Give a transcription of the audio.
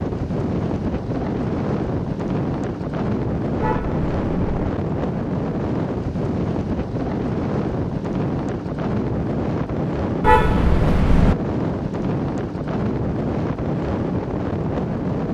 (no speech)